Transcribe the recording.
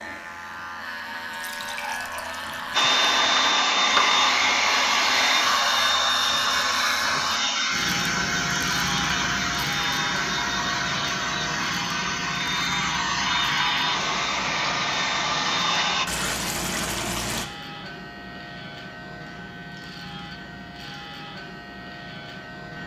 (no speech)